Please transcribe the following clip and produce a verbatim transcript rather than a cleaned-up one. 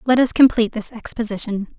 Let us complete this exposition.